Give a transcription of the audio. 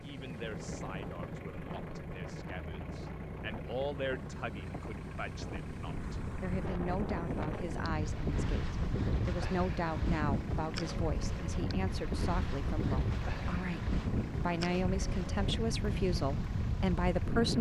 Even their sidearms were locked in their scabbards, and all their tugging could budge them not. There had been no doubt about his eyes and his gaze. There was no doubt now about his voice as he answered softly from below. All right. By Naomi's contemptuous refusal, and by the personal